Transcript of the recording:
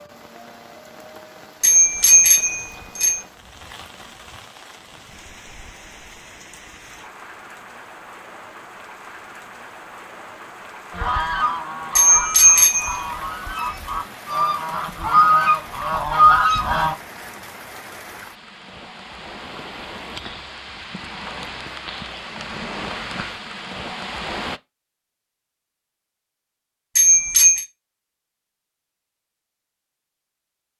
(no speech)